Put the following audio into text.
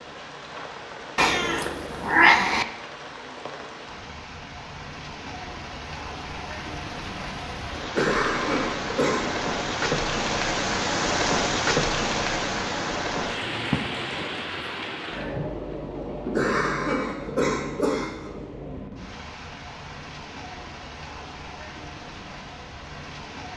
(no speech)